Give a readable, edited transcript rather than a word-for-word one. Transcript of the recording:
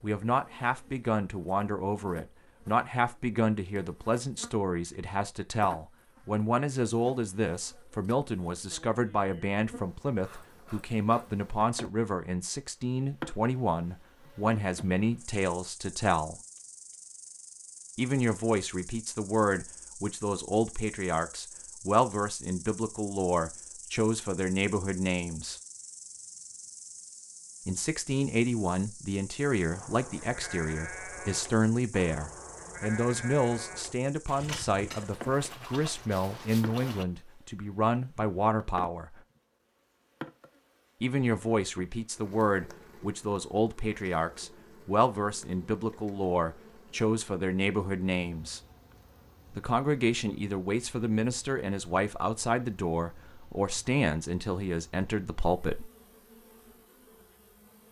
We have not half begun to wander over it, not half begun to hear the pleasant stories it has to tell. When one is as old as this, for Milton was discovered by a band from Plymouth who came up the Neponset River in 1621, one has many tales to tell. Even your voice repeats the word which those old patriarchs, well versed in biblical lore, chose for their neighborhood names. In 1681, the interior, like the exterior, is sternly bare, and those mills stand upon the site of the first grist mill in New England to be run by water power. Even your voice repeats the word which those old patriarchs, well versed in biblical lore, chose for their neighborhood names. The congregation either waits for the minister and his wife outside the door, or stands until he has entered the pulpit.